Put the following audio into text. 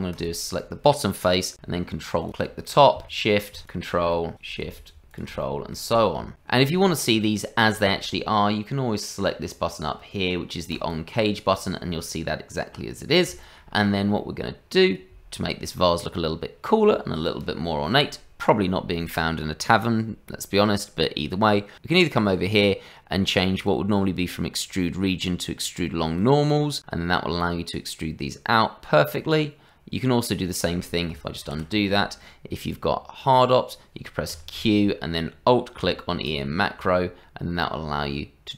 I'm going to do is select the bottom face and then control click the top, shift, control, shift, control, and so on. And if you want to see these as they actually are, you can always select this button up here, which is the on cage button, and you'll see that exactly as it is. And then what we're going to do to make this vase look a little bit cooler and a little bit more ornate, probably not being found in a tavern, let's be honest, but either way, we can either come over here and change what would normally be from extrude region to extrude along normals, and then that will allow you to extrude these out perfectly. You can also do the same thing if I just undo that. If you've got hard opt, you can press Q and then alt click on EM macro, and then that will allow you to